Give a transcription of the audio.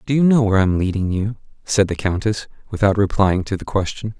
"Do you know where I'm leading you?" said the Countess, without replying to the question.